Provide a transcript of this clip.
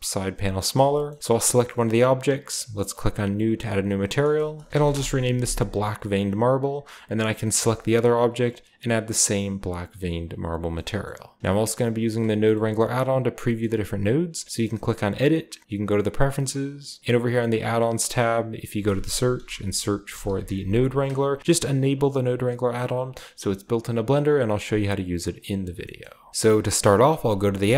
side panel smaller. So I'll select one of the objects, let's click on new to add a new material, and I'll just rename this to black veined marble, and then I can select the other object and add the same black veined marble material. Now I'm also going to be using the Node Wrangler add-on to preview the different nodes. So you can click on edit, you can go to the preferences, and over here on the add-ons tab, if you go to the search and search for the Node Wrangler, just enable the Node Wrangler add-on so it's built into Blender, and I'll show you how to use it in the video. So to start off, I'll go to the